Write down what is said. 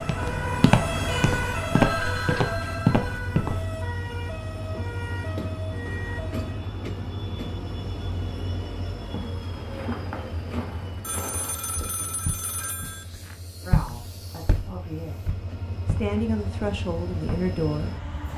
Standing on the threshold of the inner door,